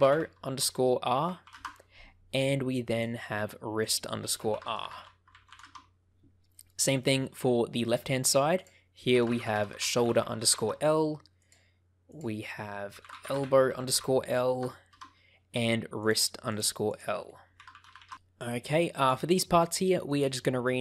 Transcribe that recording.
bow_r, and we then have wrist_r. Same thing for the left-hand side. Here we have shoulder_L, we have elbow_L, and wrist_L. Okay, for these parts here, we are just going to